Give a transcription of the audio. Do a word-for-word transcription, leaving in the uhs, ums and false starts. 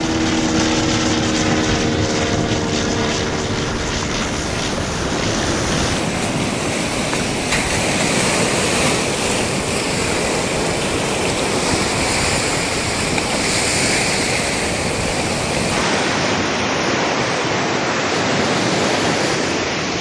(no speech)